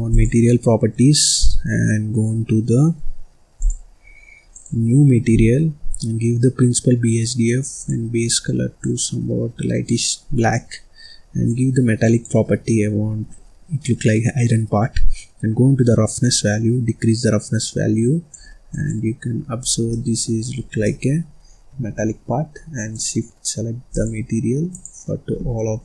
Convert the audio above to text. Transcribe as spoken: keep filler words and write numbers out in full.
on material properties and go on to the new material and give the principal B H D F and base color to somewhat lightish black and give the metallic property. I want it look like iron part, and go into the roughness value, decrease the roughness value, and you can observe this is look like a metallic part, and shift select the material for to all of